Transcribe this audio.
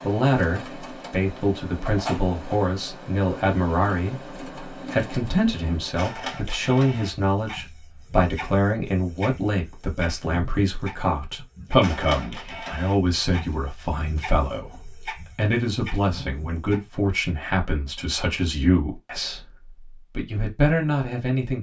The latter, faithful to the principle of Horace nil admirari, had contented himself with showing his knowledge by declaring in what lake the best lampreys were caught. Come, I always said you were a fine fellow, and it is a blessing when good fortune happens to such as you. Yes, but you had better not have anything